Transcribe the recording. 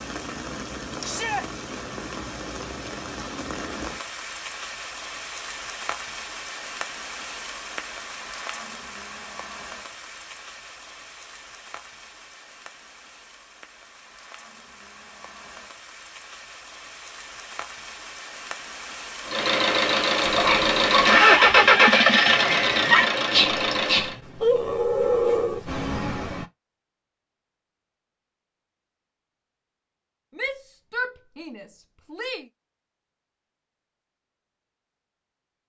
Shit! Mr. Penis, please!